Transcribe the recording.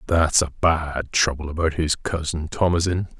That's a bad trouble about his cousin Thomasin.